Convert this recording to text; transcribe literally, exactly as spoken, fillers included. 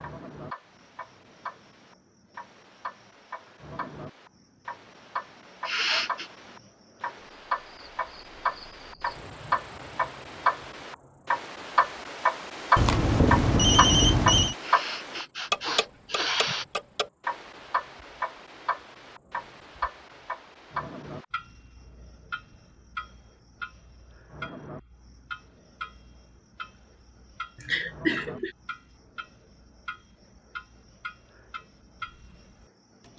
(no speech)